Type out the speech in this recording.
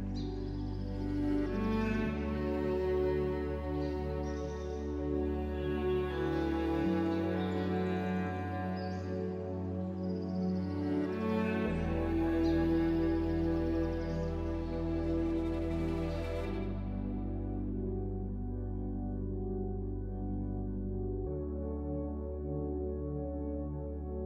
(no speech)